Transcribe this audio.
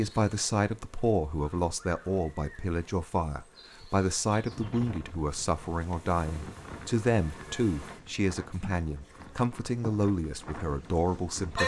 is by the side of the poor who have lost their all by pillage or fire, by the side of the wounded who are suffering or dying. To them, too, she is a companion, comforting the lowliest with her adorable simplicity.